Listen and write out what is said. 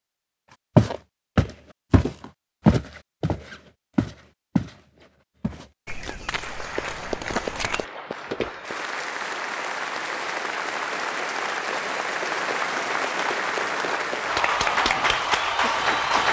(no speech)